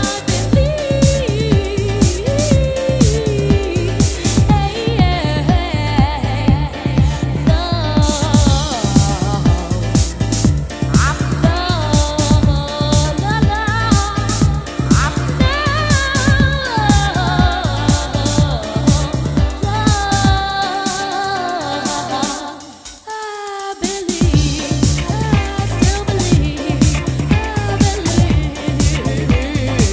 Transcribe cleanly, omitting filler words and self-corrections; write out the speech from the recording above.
(no speech)